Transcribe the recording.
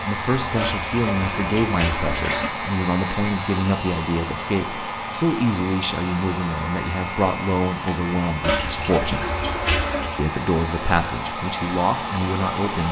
In the first gush of feeling, I forgave my oppressors, and was on the point of giving up the idea of escape. So easily shall you move alone that you have brought low and overwhelmed with misfortune. At the door of the passage, which he locked and would not open,